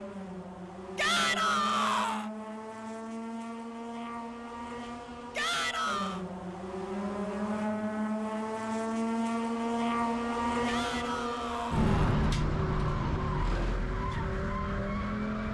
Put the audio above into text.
Get him! Get him!